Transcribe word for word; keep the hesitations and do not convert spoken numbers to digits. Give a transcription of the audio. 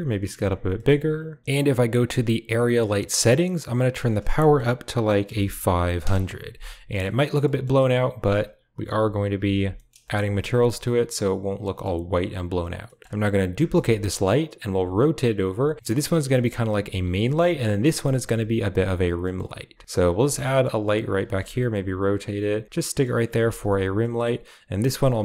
maybe scale up a bit bigger. And if I go to the area light settings, I'm going to turn the power up to like a five hundred. And it might look a bit blown out, but we are going to be adding materials to it so it won't look all white and blown out. I'm now going to duplicate this light and we'll rotate it over. So this one's going to be kind of like a main light, and then this one is going to be a bit of a rim light. So we'll just add a light right back here, maybe rotate it, just stick it right there for a rim light. And this one I'll